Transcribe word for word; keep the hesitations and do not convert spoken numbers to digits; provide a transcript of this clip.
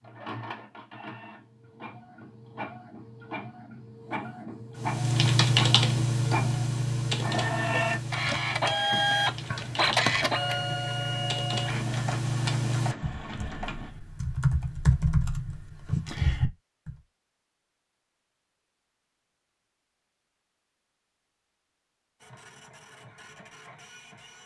(no speech)